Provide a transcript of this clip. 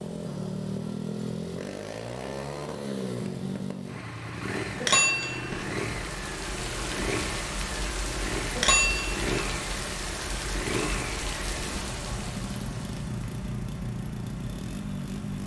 (no speech)